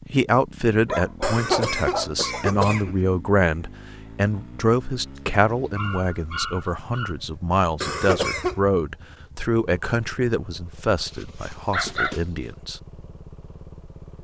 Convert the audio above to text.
He outfitted at points in Texas and on the Rio Grande, and drove his cattle and wagons over hundreds of miles of desert road through a country that was infested by hostile Indians.